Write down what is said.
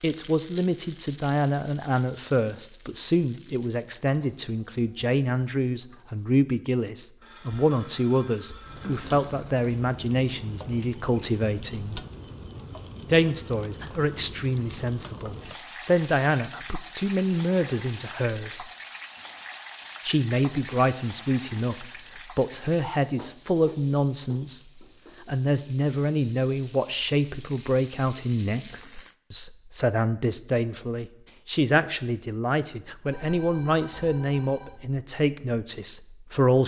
It was limited to Diana and Anne at first, but soon it was extended to include Jane Andrews and Ruby Gillis and 1 or 2 others who felt that their imaginations needed cultivating. Jane's stories are extremely sensible. Then Diana puts too many murders into hers. She may be bright and sweet enough, but her head is full of nonsense, and there's never any knowing what shape it'll break out in next, said Anne disdainfully. She's actually delighted when anyone writes her name up in a take notice, for all